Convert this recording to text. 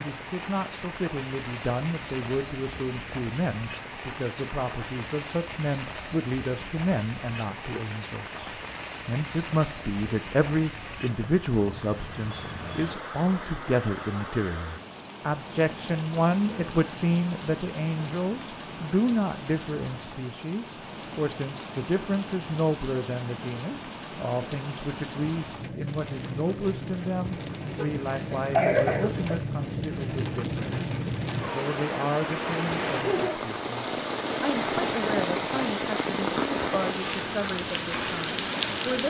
This could not so fittingly be done if they were to assume true men, because the properties of such men would lead us to men and not to angels. Hence it must be that every individual substance is altogether immaterial. Objection 1. It would seem that the angels do not differ in species, for since the difference is nobler than the genus, all things which agree in what is noblest in them agree likewise in the ultimate constitutive difference. So they are the same species. I am quite aware that science has to be used for these discoveries of this kind. For